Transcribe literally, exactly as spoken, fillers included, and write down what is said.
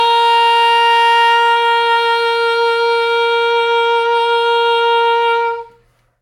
(no speech)